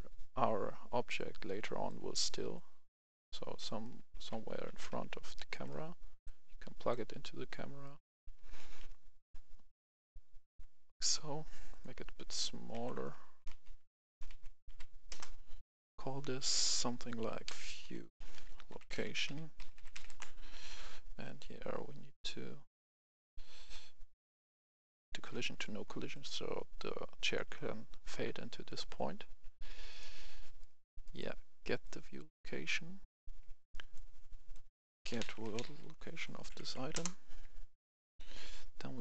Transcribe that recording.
our object later on will still. So somewhere in front of the camera. You can plug it into the camera. So make it a bit smaller. Call this something like view location. And here we need to do collision to no collision, so the chair can fade into this point. Yeah, get the view location. Get world location of this item. Then we